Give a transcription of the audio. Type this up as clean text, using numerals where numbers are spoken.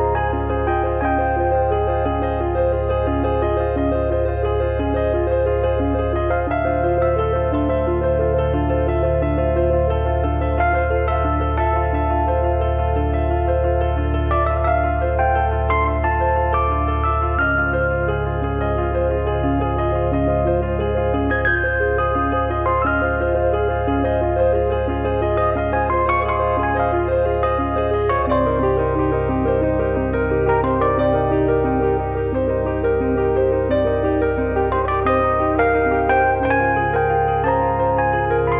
(no speech)